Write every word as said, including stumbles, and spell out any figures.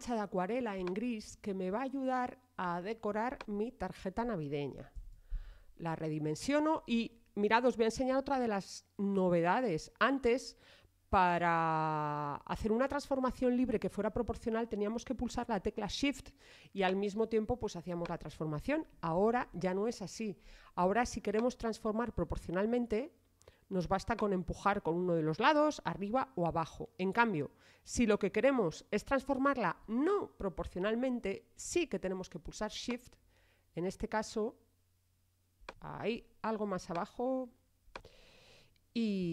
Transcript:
de acuarela en gris que me va a ayudar a decorar mi tarjeta navideña. La redimensiono y mirad, os voy a enseñar otra de las novedades. Antes, para hacer una transformación libre que fuera proporcional, teníamos que pulsar la tecla Shift y al mismo tiempo pues hacíamos la transformación. Ahora ya no es así. Ahora, si queremos transformar proporcionalmente, nos basta con empujar con uno de los lados, arriba o abajo. En cambio, si lo que queremos es transformarla no proporcionalmente, sí que tenemos que pulsar Shift. En este caso, ahí, algo más abajo. Y